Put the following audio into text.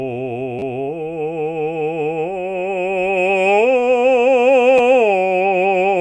(no speech)